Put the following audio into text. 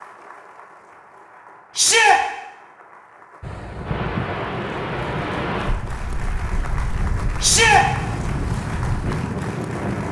Shit! Shit!